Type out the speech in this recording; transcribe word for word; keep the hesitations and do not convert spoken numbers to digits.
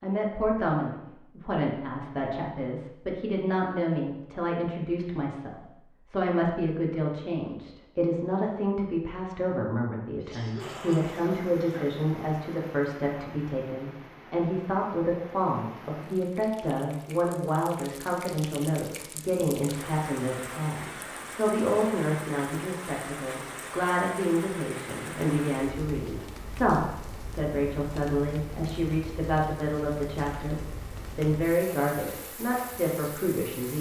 I met poor Dominic. What an ass that chap is, but he did not know me till I introduced myself, so I must be a good deal changed. It is not a thing to be passed over, murmured the attorney, who had come to a decision as to the first step to be taken, and he thought with a qualm of the effect of one of Wilder's confidential notes getting into Captain Noak's head. So the old nurse mounted her spectacles, glad of the invitation, and began to read. Stop, said Rachel suddenly, as she reached about the middle of the chapter. Then very guarded, not stiff or prudish indeed.